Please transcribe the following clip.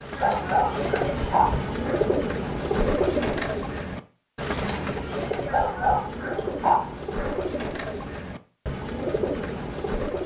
(no speech)